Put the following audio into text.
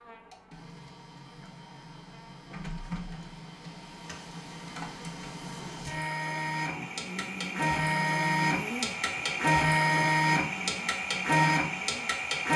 (no speech)